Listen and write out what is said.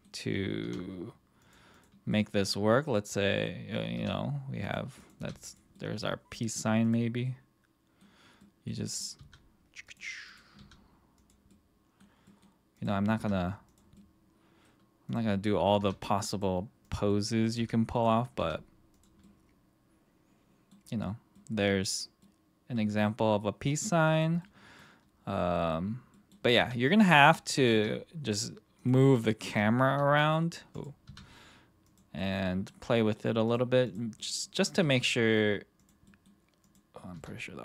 to make this work. Let's say, you know, we have, there's our peace sign maybe. You just, you know, I'm not gonna do all the possible poses you can pull off, but you know, there's an example of a peace sign. But yeah, you're gonna have to just move the camera around and play with it a little bit, just to make sure. Oh, I'm pretty sure that